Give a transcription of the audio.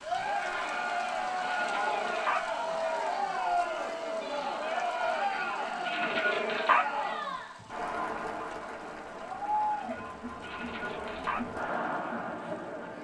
(no speech)